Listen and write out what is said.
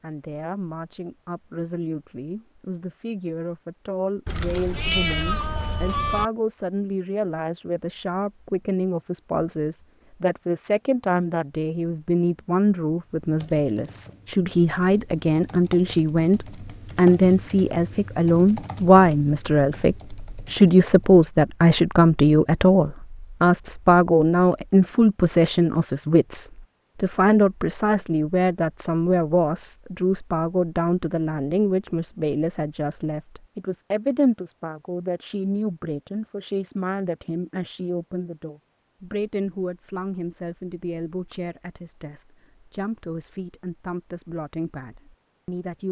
and there, marching up resolutely, was the figure of a tall, veiled woman, and Spargo suddenly realized with a sharp quickening of his pulses that for the second time that day he was beneath one roof with Miss Bayliss. Should he hide again until she went, and then see Elphick alone? "Why, Mr. Elphick, should you suppose that I should come to you at all?" asked Spargo, now in full possession of his wits. To find out precisely where that somewhere was, drew Spargo down to the landing which Miss Bayliss had just left. It was evident to Spargo that she knew Brayton, for she smiled at him as she opened the door. Brayton, who had flung himself into the elbow chair at his desk, jumped to his feet and thumped his blotting pad. "Me that you